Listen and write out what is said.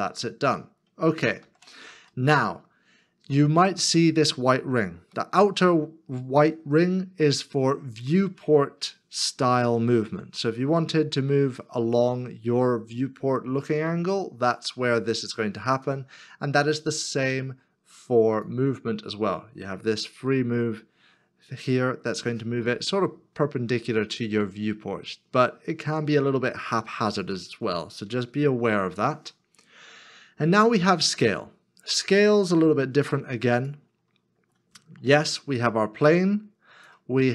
That's it done. Okay, now you might see this white ring. The outer white ring is for viewport style movement. So if you wanted to move along your viewport looking angle, that's where this is going to happen. And that is the same for movement as well. You have this free move here that's going to move it sort of perpendicular to your viewport, but it can be a little bit haphazard as well. So just be aware of that. And now we have scale. Scale's a little bit different again. Yes, we have our plane. We